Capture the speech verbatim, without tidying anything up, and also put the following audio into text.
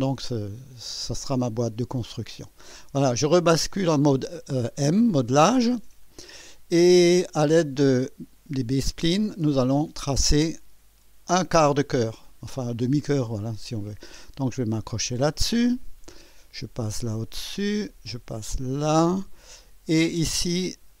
Donc ça sera ma boîte de construction. Voilà, je rebascule en mode euh, M, modelage, et à l'aide de, des B-splines, nous allons tracer un quart de cœur, enfin un demi-cœur, voilà, si on veut. Donc je vais m'accrocher là-dessus, je passe là au-dessus, je passe là, et ici